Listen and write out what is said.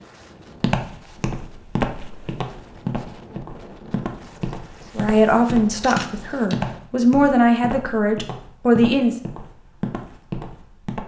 where I had often stopped with her, was more than I had the courage or the